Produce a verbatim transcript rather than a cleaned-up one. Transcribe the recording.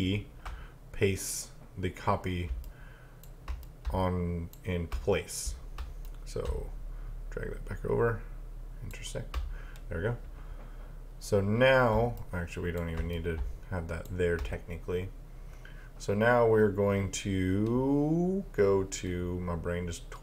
paste the copy on in place. So drag that back over, interesting, there we go. So now, actually we don't even need to have that there technically. So now we're going to go to, my brain just